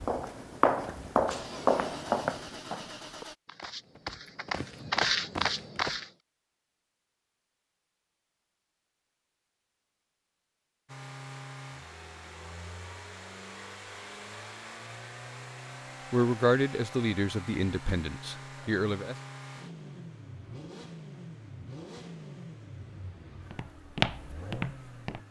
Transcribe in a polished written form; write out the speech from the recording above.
Were regarded as the leaders of the independents. The Earl of Essex.